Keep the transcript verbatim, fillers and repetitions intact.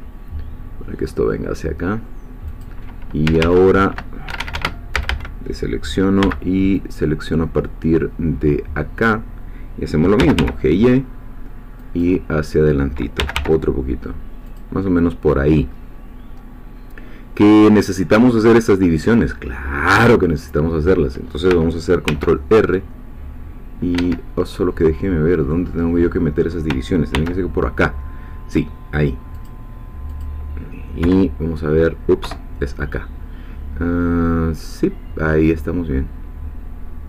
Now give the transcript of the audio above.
para que esto venga hacia acá. Y ahora deselecciono y selecciono a partir de acá y hacemos lo mismo, G Y y hacia adelantito, otro poquito, más o menos por ahí. ¿Que necesitamos hacer estas divisiones? Claro que necesitamos hacerlas. Entonces vamos a hacer control R y oh, solo que déjeme ver dónde tengo yo que meter esas divisiones. Tienen que ser por acá, sí, ahí. Y vamos a ver, ups, es acá. Uh, sí, ahí estamos bien.